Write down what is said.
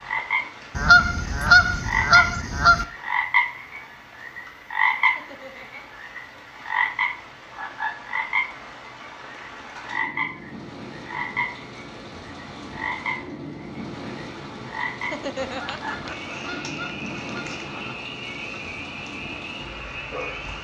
(no speech)